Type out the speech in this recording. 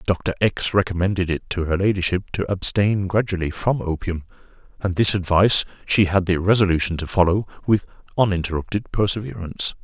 Dr. X recommended it to her ladyship to abstain gradually from opium, and this advice she had the resolution to follow with uninterrupted perseverance.